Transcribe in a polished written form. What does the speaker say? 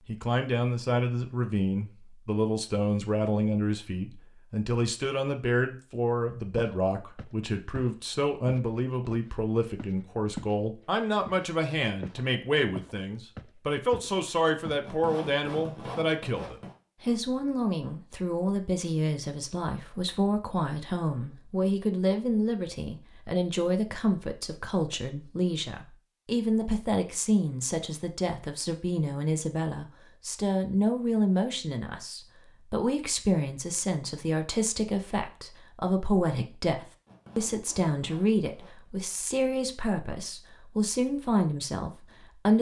He climbed down the side of the ravine, the little stones rattling under his feet, until he stood on the bared floor of the bedrock, which had proved so unbelievably prolific in coarse gold. I'm not much of a hand to make way with things, but I felt so sorry for that poor old animal that I killed it. His one longing through all the busy years of his life was for a quiet home, where he could live in liberty and enjoy the comforts of cultured leisure. Even the pathetic scenes such as the death of Zerbino and Isabella stir no real emotion in us, but we experience a sense of the artistic effect of a poetic death. Who sits down to read it with serious purpose will soon find himself